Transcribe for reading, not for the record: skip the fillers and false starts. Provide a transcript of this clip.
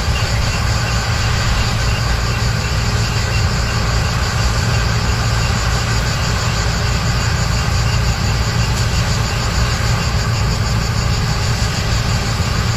(no speech)